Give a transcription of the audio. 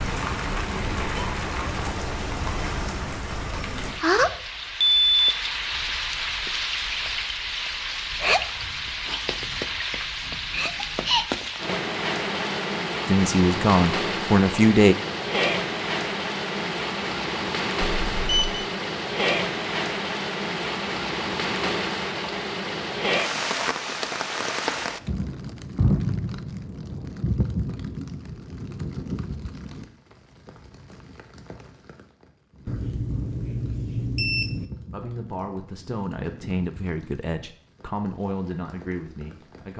He was gone for a few days. Rubbing the bar with the stone, I obtained a very good edge. Common oil did not agree with me. I got